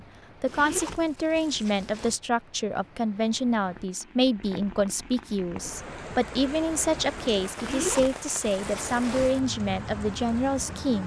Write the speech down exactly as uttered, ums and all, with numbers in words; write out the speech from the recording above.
The consequent arrangement of the structure of conventionalities may be inconspicuous, but even in such a case it is safe to say that some derangement of the general scheme